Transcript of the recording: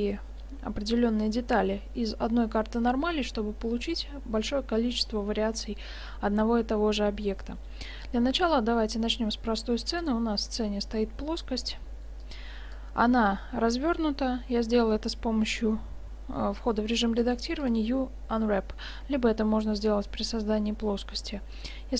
определенные детали из одной карты нормали, чтобы получить большое количество вариаций одного и того же объекта. Для начала давайте начнем с простой сцены. У нас в сцене стоит плоскость. Она развернута. Я сделала это с помощью входа в режим редактирования U-Unwrap. Либо это можно сделать при создании плоскости.